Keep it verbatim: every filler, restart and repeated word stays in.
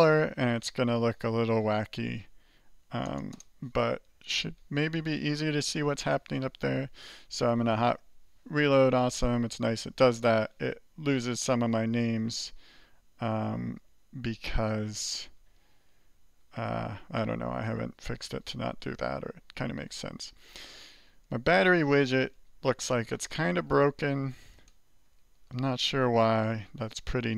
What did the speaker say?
color, and it's going to look a little wacky, um, but should maybe be easier to see what's happening up there. So I'm going to hot reload. Awesome. It's nice. It does that. It loses some of my names um, because uh, I don't know. I haven't fixed it to not do that, or it kind of makes sense. My battery widget looks like it's kind of broken. I'm not sure why. That's pretty